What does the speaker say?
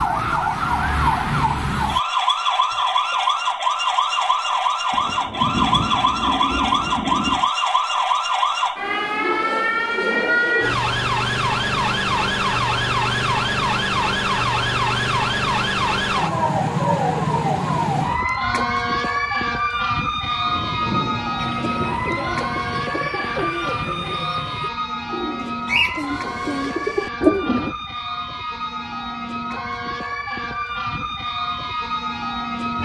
(no speech)